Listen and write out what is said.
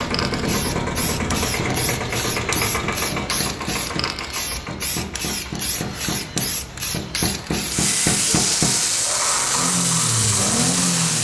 (no speech)